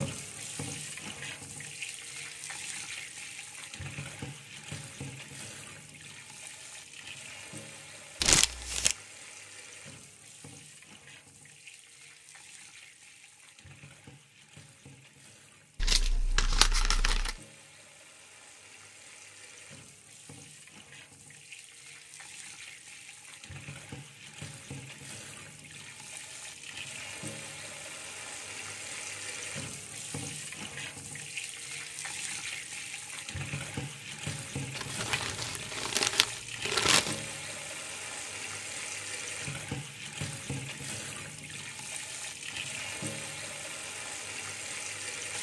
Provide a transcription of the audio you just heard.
(no speech)